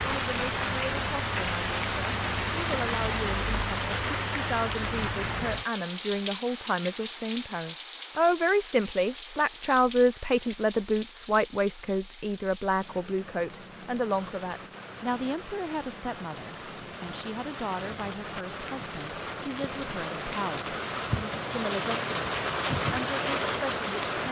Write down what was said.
one of the most secure possible, my dear sir. We will allow you an income of 50,000 livres per annum during the whole time of your stay in Paris. Oh, very simply. Black trousers, patent leather boots, white waistcoat, either a black or blue coat, and a long cravat. Now the Emperor had a stepmother, and she had a daughter by her first husband, who lived with her in the palace. Similar documents, under the expression which